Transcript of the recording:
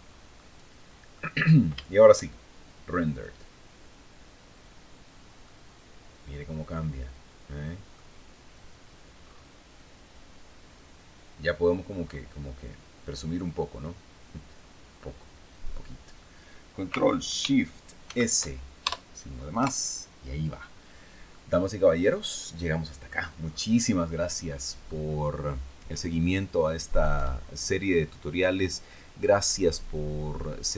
Y ahora sí, rendered. Mire cómo cambia, ¿eh? Ya podemos como que presumir un poco, ¿no? Poquito. Control Shift S, signo de más, y ahí va. Damas y caballeros, llegamos hasta acá. Muchísimas gracias por el seguimiento a esta serie de tutoriales. Gracias por